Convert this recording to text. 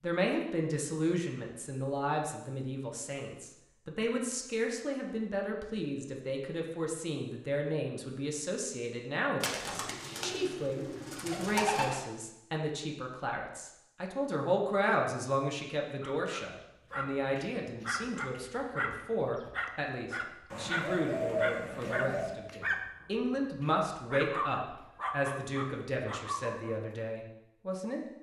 There may have been disillusionments in the lives of the medieval saints, but they would scarcely have been better pleased if they could have foreseen that their names would be associated nowadays, chiefly with racehorses and the cheaper clarets. I told her whole crowds as long as she kept the door shut, and the idea didn't seem to have struck her before. At least, she brooded over it for the rest of dinner. England must wake up, as the Duke of Devonshire said the other day, wasn't it?